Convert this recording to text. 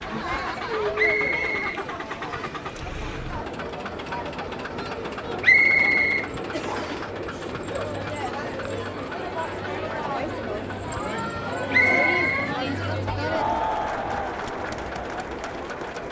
(no speech)